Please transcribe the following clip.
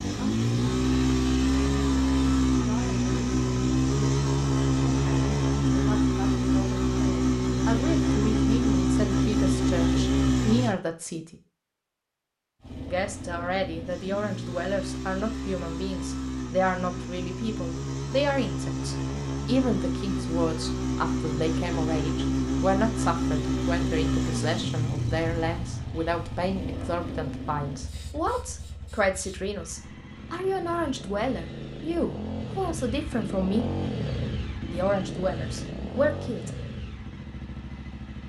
I went to live in St. Peter's Church, near that city. Guessed already that the orange dwellers are not human beings. They are not really people. They are insects. Even the king's words, after they came of age, were not suffered to enter into possession of their lands without paying exorbitant fines. What? Cried Citrinus. Are you an orange dweller? You, who are so different from me? The orange dwellers were killed.